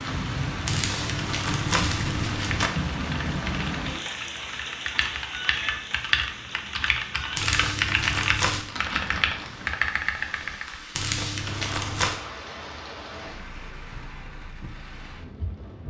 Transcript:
(no speech)